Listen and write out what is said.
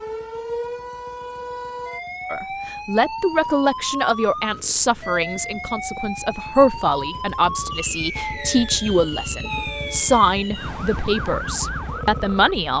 Let the recollection of your aunt's sufferings in consequence of her folly and obstinacy teach you a lesson. Sign the papers. Got the money all